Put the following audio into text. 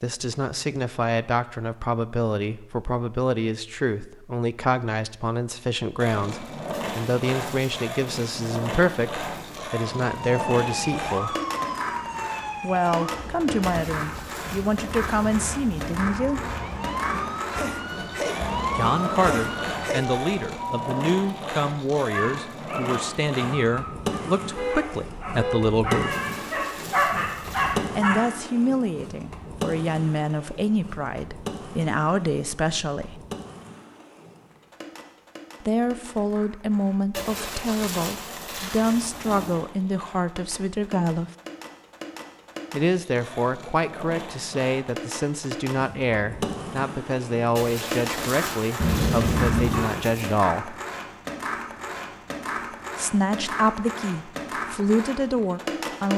This does not signify a doctrine of probability, for probability is truth, only cognized upon insufficient grounds, and though the information it gives us is imperfect, it is not therefore deceitful. Well, come to my room. You wanted to come and see me, didn't you? John Carter and the leader of the New-Come Warriors, who were standing near, looked quickly at the little group. And that's humiliating for a young man of any pride, in our day especially. There followed a moment of terrible, dumb struggle in the heart of Svidrigailov. It is, therefore, quite correct to say that the senses do not err, not because they always judge correctly, but because they do not judge at all. Snatched up the key, flew to the door,